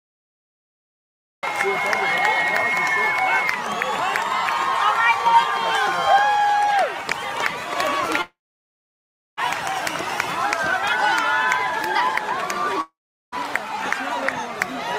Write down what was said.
(no speech)